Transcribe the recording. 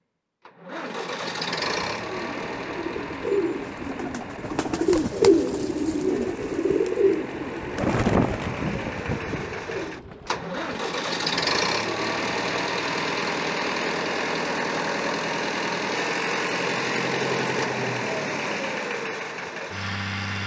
(no speech)